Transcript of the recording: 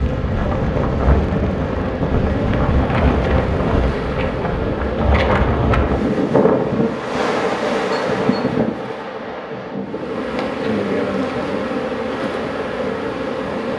(no speech)